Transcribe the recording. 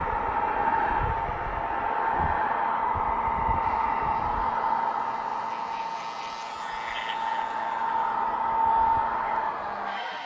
(no speech)